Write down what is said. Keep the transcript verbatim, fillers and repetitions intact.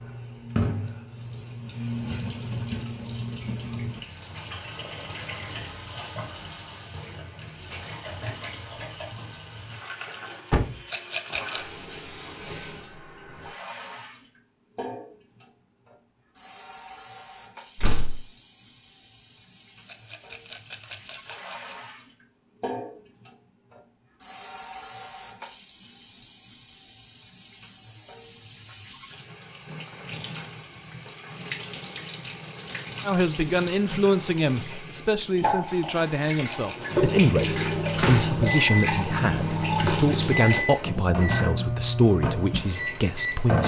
Now has begun influencing him, especially since he tried to hang himself. At any rate, in the supposition that he had, his thoughts began to occupy themselves with the story to which his guest pointed.